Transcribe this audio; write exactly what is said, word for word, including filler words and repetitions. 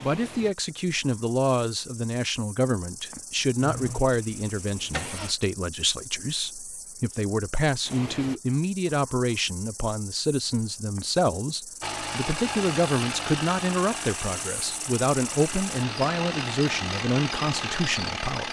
But if the execution of the laws of the national government should not require the intervention of the state legislatures, if they were to pass into immediate operation upon the citizens themselves, the particular governments could not interrupt their progress without an open and violent exertion of an unconstitutional power.